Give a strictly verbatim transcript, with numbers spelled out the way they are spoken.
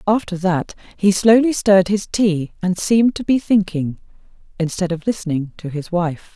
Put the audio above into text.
After that, he slowly stirred his tea and seemed to be thinking, instead of listening to his wife.